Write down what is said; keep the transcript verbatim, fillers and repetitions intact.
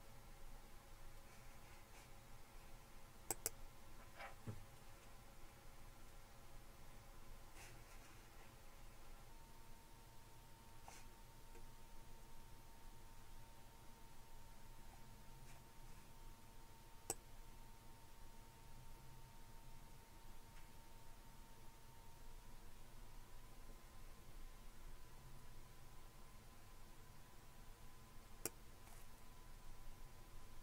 (no speech)